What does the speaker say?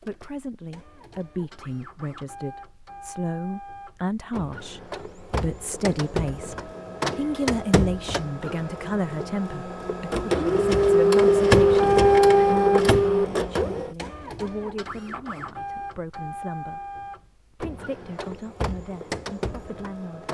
But presently a beating registered, slow and harsh, but steady-paced. Singular elation began to colour her temper, a quick sense of emancipation, rewarded the longer height of broken slumber. Prince Victor got up from her desk and proffered Lanyard